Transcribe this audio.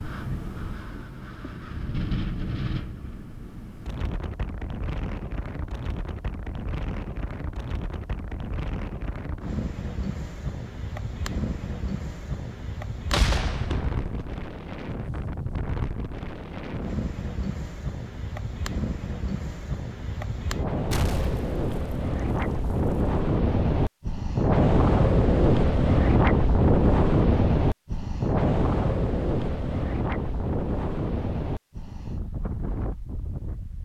(no speech)